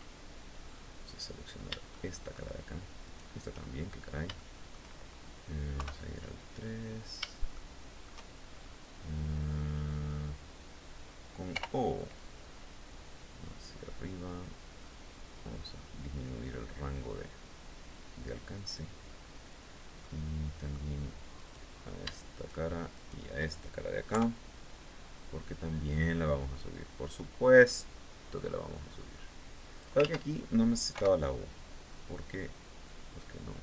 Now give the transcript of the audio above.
Vamos a seleccionar esta cara de acá. Esta también, que caray. Vamos a ir al 3. Con O hacia arriba. Vamos a disminuir el rango de alcance. Y también a esta cara y a esta cara de acá, porque también la vamos a subir. Por supuesto que la vamos a subir. Claro que aquí no necesitaba la O. ¿Por qué? Porque no.